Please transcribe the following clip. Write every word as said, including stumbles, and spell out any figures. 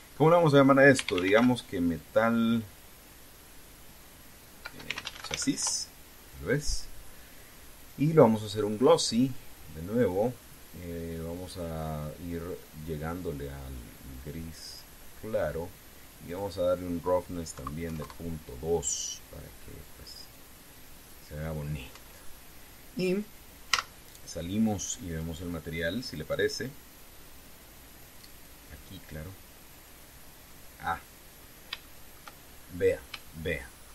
¿Cómo le vamos a llamar a esto? Digamos que metal eh, chasis, ¿ves? Y lo vamos a hacer un glossy de nuevo. Eh, vamos a ir llegándole al gris claro y vamos a darle un roughness también de punto dos para que pues se vea bonito. Y salimos y vemos el material, si le parece. Aquí, claro. Ah, vea, vea.